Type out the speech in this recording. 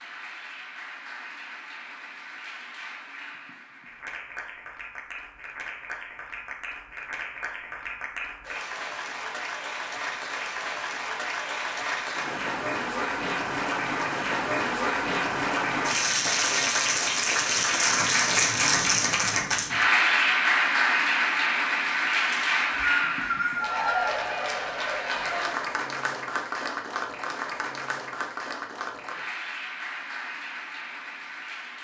(no speech)